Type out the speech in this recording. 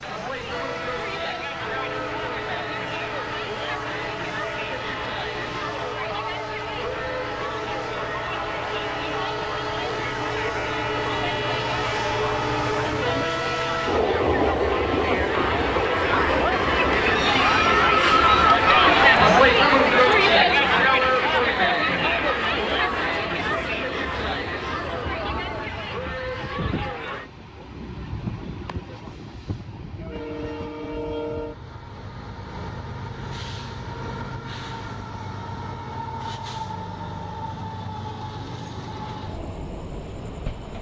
(no speech)